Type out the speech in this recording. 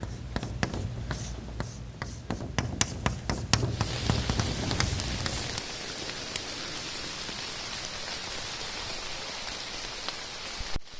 (no speech)